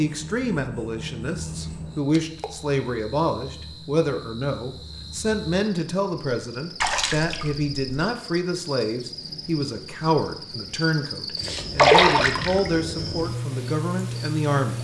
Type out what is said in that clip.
The extreme abolitionists, who wished slavery abolished, whether or no, sent men to tell the president that if he did not free the slaves, he was a coward and a turncoat, and they would withhold their support from the government and the army.